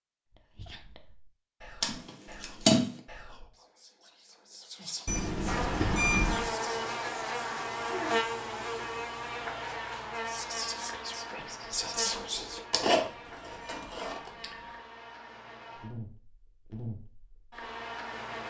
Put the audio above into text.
(no speech)